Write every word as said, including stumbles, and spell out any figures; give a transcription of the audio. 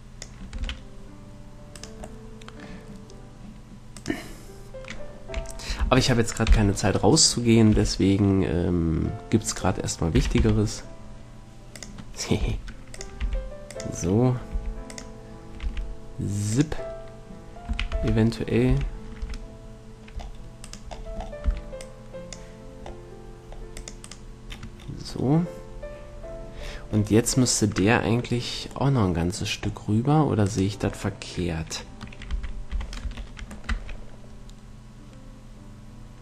Aber ich habe jetzt gerade keine Zeit rauszugehen, deswegen ähm, gibt es gerade erstmal Wichtigeres. So. Zip. Eventuell. So. Und jetzt müsste der eigentlich auch noch ein ganzes Stück rüber, oder sehe ich das verkehrt?